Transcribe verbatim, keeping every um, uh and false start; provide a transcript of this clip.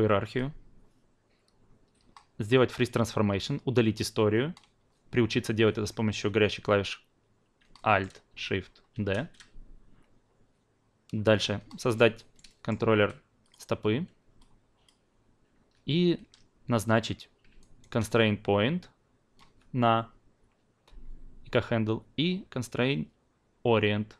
иерархию, сделать freeze transformation, удалить историю, приучиться делать это с помощью горящих клавиш Alt, Shift, D. Дальше создать контроллер стопы и назначить constraint point на икоhandle и constraint orient